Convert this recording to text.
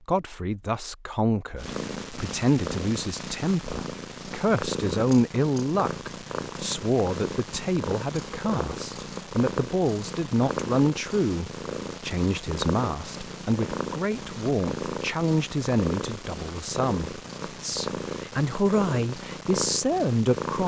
Godfrey thus conquered, pretended to lose his temper, cursed his own ill luck, swore that the table had a cast, and that the balls did not run true, changed his mast, and with great warmth challenged his enemy to double the sum. And Horai discerned a cross